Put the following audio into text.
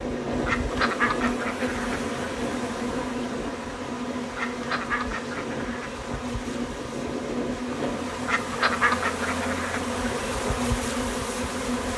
(no speech)